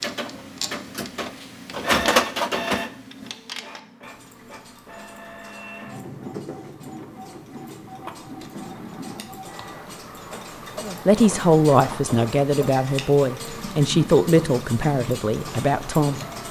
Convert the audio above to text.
Letty's whole life was now gathered about her boy, and she thought little, comparatively, about Tom.